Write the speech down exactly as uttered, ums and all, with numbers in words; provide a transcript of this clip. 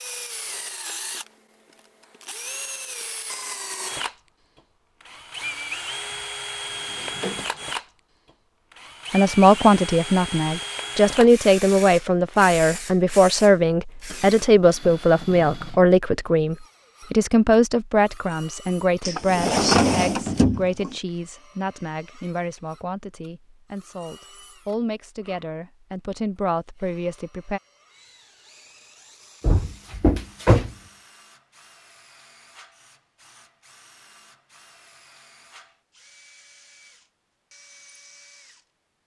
And a small quantity of nutmeg. Just when you take them away from the fire and before serving, add a tablespoonful of milk or liquid cream. It is composed of breadcrumbs and grated bread, eggs, grated cheese, nutmeg in very small quantity, and salt, all mixed together and put in broth previously prepared.